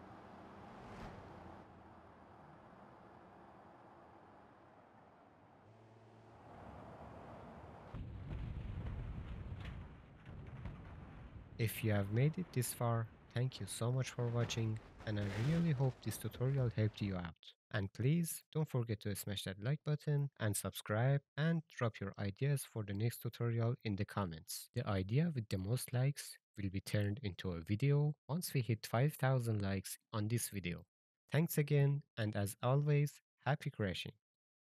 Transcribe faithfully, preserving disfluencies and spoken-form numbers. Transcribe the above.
If you have made it this far, thank you so much for watching, and I really hope this tutorial helped you out. And please don't forget to smash that like button and subscribe, and drop your ideas for the next tutorial in the comments. The idea with the most likes will be turned into a video once we hit five thousand likes on this video. Thanks again, and as always, happy crashing!